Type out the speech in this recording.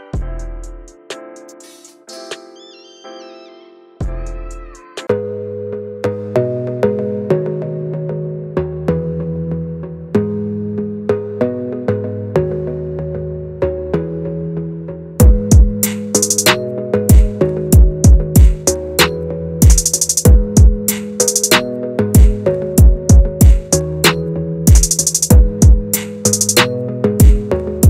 (no speech)